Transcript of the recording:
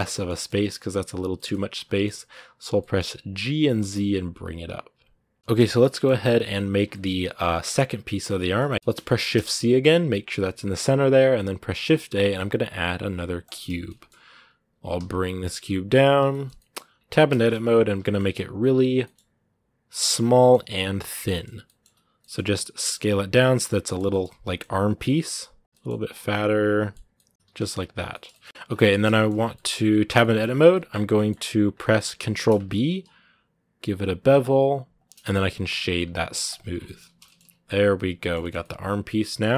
less of a space because that's a little too much space. So I'll press G and Z and bring it up. Okay, so let's go ahead and make the second piece of the arm. Let's press Shift C again, make sure that's in the center there, and then press Shift A, and I'm going to add another cube. I'll bring this cube down, tab into edit mode, and I'm going to make it really small and thin. So just scale it down so that's a little like arm piece, a little bit fatter, just like that. Okay, and then I want to tab into edit mode. I'm going to press Control B, give it a bevel, and then I can shade that smooth. There we go. We got the arm piece now.